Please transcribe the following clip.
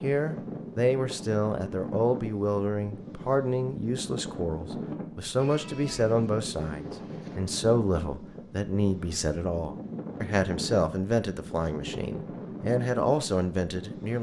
Here, they were still at their old bewildering, pardoning, useless quarrels, with so much to be said on both sides, and so little that need be said at all. He had himself invented the flying machine, and had also invented nearly